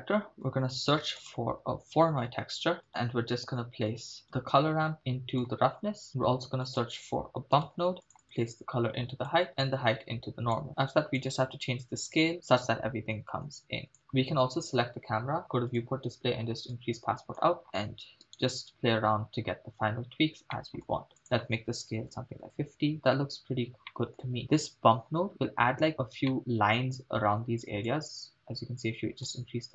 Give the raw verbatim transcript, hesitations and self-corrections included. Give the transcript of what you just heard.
we're going to search for a Voronoi texture, and we're just going to place the color ramp into the roughness. We're also going to search for a bump node, place the color into the height and the height into the normal. After that, we just have to change the scale such that everything comes in. We can also select the camera, go to viewport display and just increase passport out and just play around to get the final tweaks as we want. Let's make the scale something like fifty. That looks pretty good to me. This bump node will add like a few lines around these areas. As you can see, if you just increase the